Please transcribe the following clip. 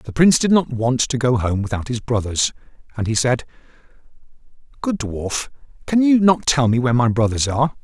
The prince did not want to go home without his brothers, and he said, "Good dwarf, can you not tell me where my brothers are?"